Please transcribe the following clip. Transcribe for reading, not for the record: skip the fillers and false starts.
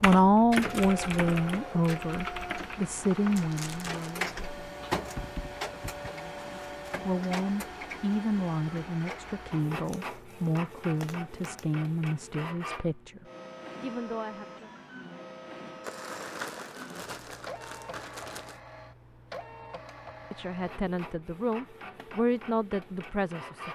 When all was warm over, the sitting women were one even lighted an extra candle more clearly to scan the mysterious picture. Even though I have to... Picture had tenanted the room, were it not that the presence of